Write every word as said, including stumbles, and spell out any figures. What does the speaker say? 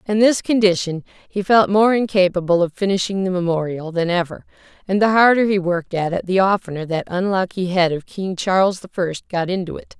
In this condition, he felt more incapable of finishing the memorial than ever, and the harder he worked at it, the oftener that unlucky head of King Charles the First got into it.